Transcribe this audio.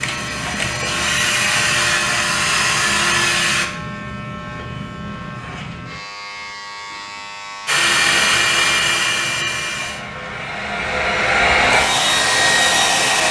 (no speech)